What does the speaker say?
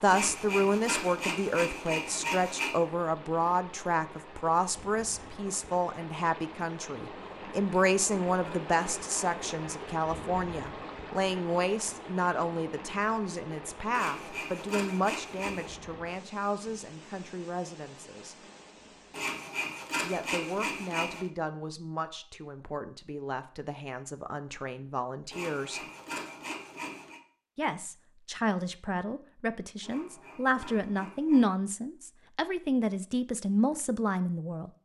Thus, the ruinous work of the earthquake stretched over a broad tract of prosperous, peaceful, and happy country, embracing one of the best sections of California, laying waste not only the towns in its path, but doing much damage to ranch houses and country residences. Yet the work now to be done was much too important to be left to the hands of untrained volunteers. Yes, childish prattle, repetitions, laughter at nothing, nonsense, everything that is deepest and most sublime in the world.